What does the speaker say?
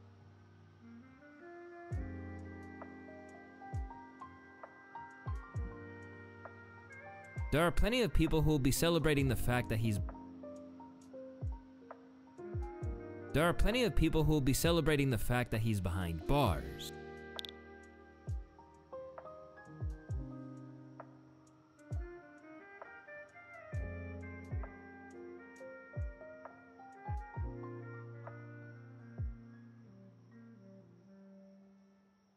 There are plenty of people who will be celebrating the fact that he's behind bars.